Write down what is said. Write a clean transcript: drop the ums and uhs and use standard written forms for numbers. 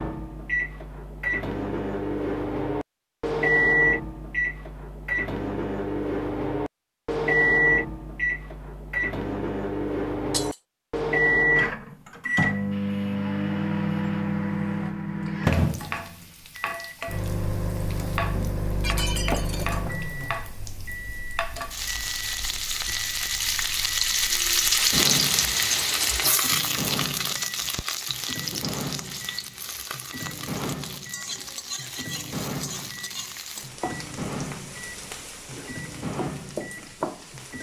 (no speech)